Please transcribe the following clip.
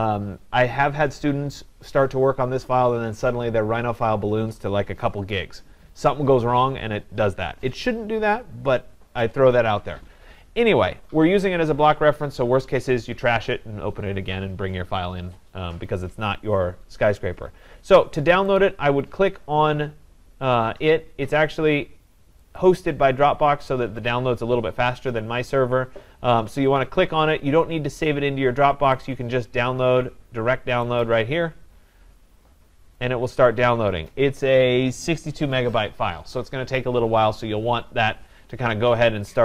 I have had students start to work on this file and then suddenly their Rhino file balloons to like a couple gigs. Something goes wrong and it does that. It shouldn't do that, but I throw that out there. Anyway, we're using it as a block reference, so worst case is you trash it and open it again and bring your file in because it's not your skyscraper. So to download it, I would click on it. It's actually hosted by Dropbox so that the download's a little bit faster than my server. So you want to click on it. You don't need to save it into your Dropbox. You can just download, direct download right here, and it will start downloading. It's a 62 megabyte file, so it's going to take a little while, so you'll want that to kind of go ahead and start